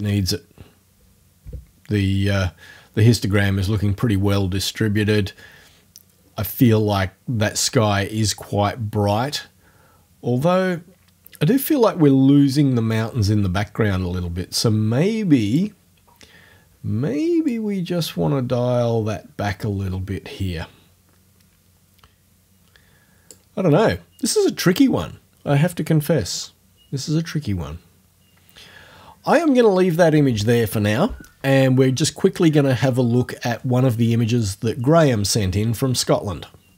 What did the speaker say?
needs it. The histogram is looking pretty well distributed. I feel like that sky is quite bright, although I do feel like we're losing the mountains in the background a little bit. So maybe we just want to dial that back a little bit here. I don't know. This is a tricky one. I have to confess. This is a tricky one. I am going to leave that image there for now, and we're just quickly going to have a look at one of the images that Graham sent in from Scotland.